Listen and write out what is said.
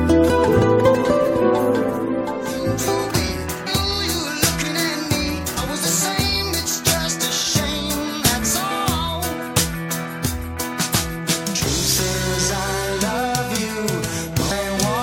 (no speech)